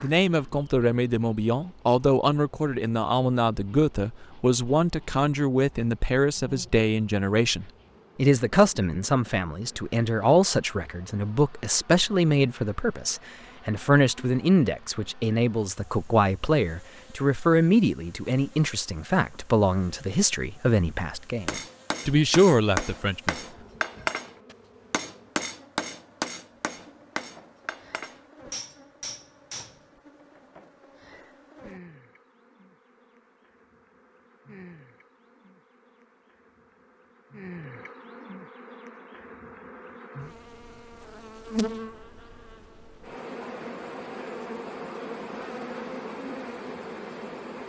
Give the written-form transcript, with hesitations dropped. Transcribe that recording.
The name of Comte Remy de Morbihan, although unrecorded in the Almanach de Goethe, was one to conjure with in the Paris of his day and generation. It is the custom in some families to enter all such records in a book especially made for the purpose, and furnished with an index which enables the Kokwai player to refer immediately to any interesting fact belonging to the history of any past game. To be sure, laughed the Frenchman.